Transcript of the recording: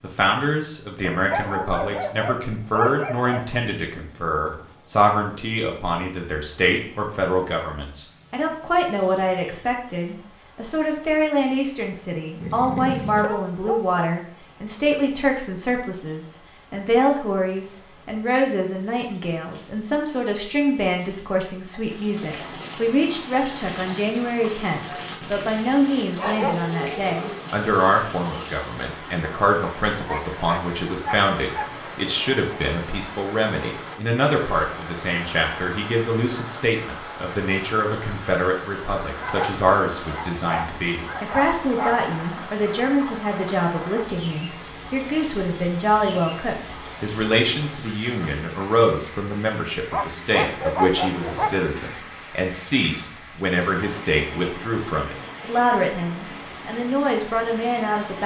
The founders of the American republics never conferred nor intended to confer sovereignty upon either their state or federal governments. I don't quite know what I had expected. A sort of fairyland eastern city, all white marble and blue water, and stately Turks in surplices, and veiled houris, and roses and nightingales, and some sort of string band discoursing sweet music. We reached Reshchuk on January 10th, but by no means landed on that day. Under our form of government and the cardinal principles upon which it was founded, it should have been a peaceful remedy. In another part of the same chapter, he gives a lucid statement of the nature of a confederate republic, such as ours was designed to be. If Rast had got you, or the Germans had had the job of lifting you, your goose would have been jolly well cooked. His relation to the Union arose from the membership of the state of which he was a citizen, and ceased whenever his state withdrew from it. Louder at him, and the noise brought a man out of the back.